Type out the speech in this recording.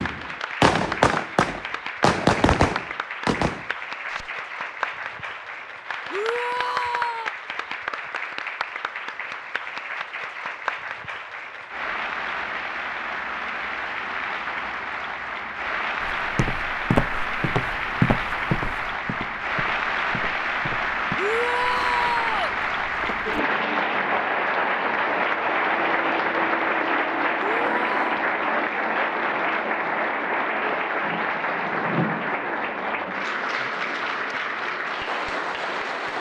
(no speech)